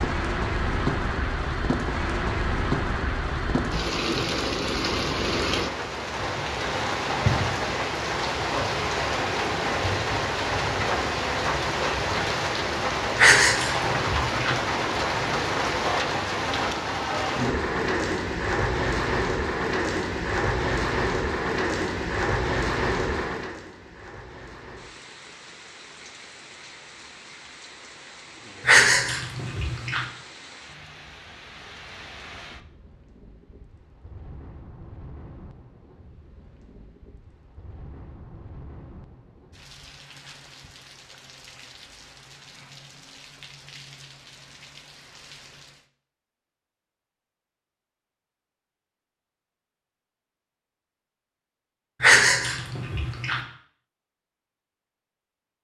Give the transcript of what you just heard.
(no speech)